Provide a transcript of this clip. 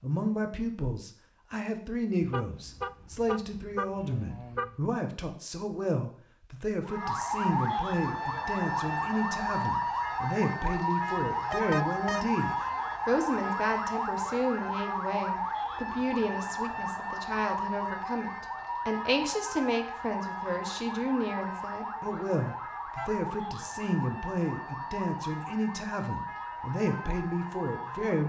Among my pupils, I have 3 Negroes, slaves to 3 aldermen, who I have taught so well that they are fit to sing and play and dance in any tavern, and they have paid me for it very well indeed. Rosamond's bad temper soon gave way. The beauty and the sweetness of the child had overcome it, and anxious to make friends with her, she drew near and said, "Oh well, that they are fit to sing and play and dance in any tavern, and they have paid me for it very